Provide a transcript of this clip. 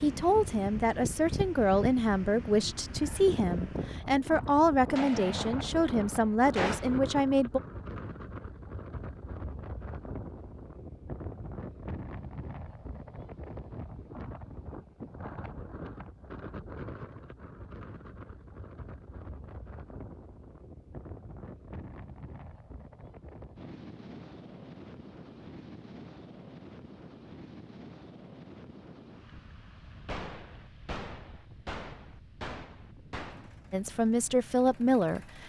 He told him that a certain girl in Hamburg wished to see him, and for all recommendation showed him some letters in which I made from Mr. Philip Miller,